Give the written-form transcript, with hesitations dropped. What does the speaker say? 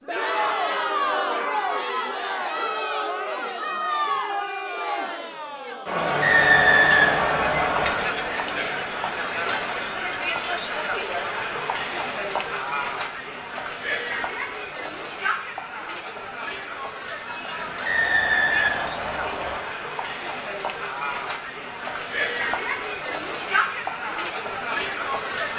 (no speech)